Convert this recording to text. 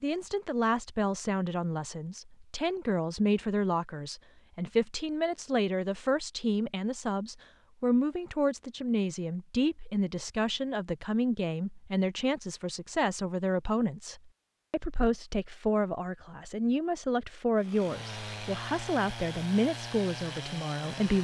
The instant the last bell sounded on lessons, 10 girls made for their lockers, and 15 minutes later the first team and the subs were moving towards the gymnasium, deep in the discussion of the coming game and their chances for success over their opponents. I propose to take 4 of our class, and you must select 4 of yours. We'll hustle out there the minute school is over tomorrow and be